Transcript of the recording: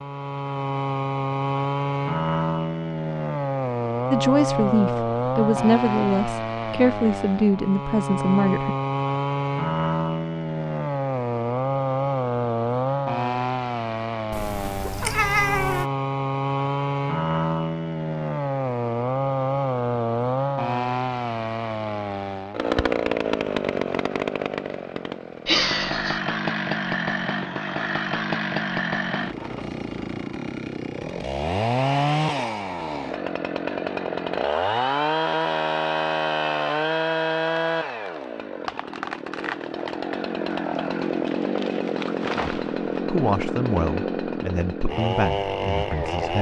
The joyous relief that was nevertheless carefully subdued in the presence of Margaret. Wash them well, and then put them back in the prince's head.